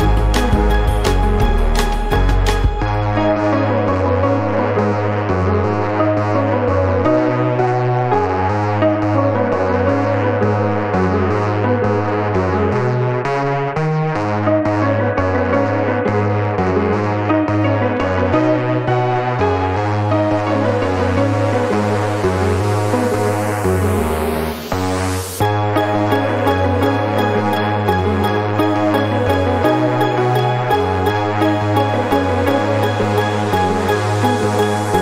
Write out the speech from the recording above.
(no speech)